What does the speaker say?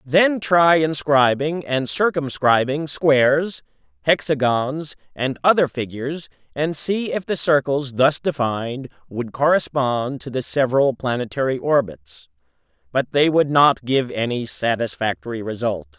Then try inscribing and circumscribing squares, hexagons, and other figures, and see if the circles thus defined would correspond to the several planetary orbits. But they would not give any satisfactory result.